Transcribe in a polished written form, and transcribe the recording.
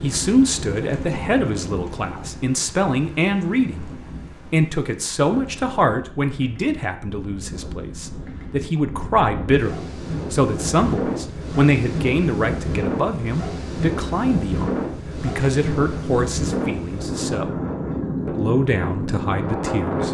He soon stood at the head of his little class in spelling and reading, and took it so much to heart when he did happen to lose his place that he would cry bitterly, so that some boys, when they had gained the right to get above him, declined the honor because it hurt Horace's feelings so. Low down to hide the tears,